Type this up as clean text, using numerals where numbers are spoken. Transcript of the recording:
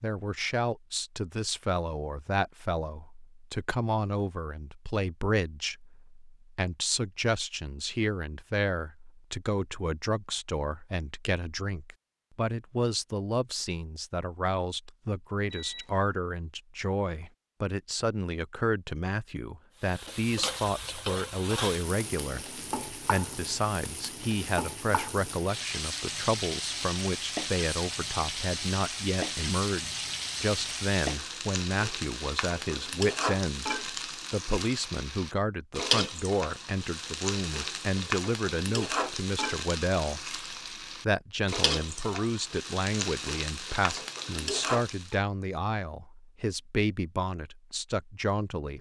There were shouts to this fellow or that fellow to come on over and play bridge, and suggestions here and there to go to a drugstore and get a drink. But it was the love scenes that aroused the greatest ardor and joy. But it suddenly occurred to Matthew that these thoughts were a little irregular, and besides, he had a fresh recollection of the troubles from which they at Overtop had not yet emerged. Just then, when Matthew was at his wit's end, the policeman who guarded the front door entered the room and delivered a note to Mr. Waddell. That gentleman perused it languidly and passed and started down the aisle, his baby bonnet stuck jauntily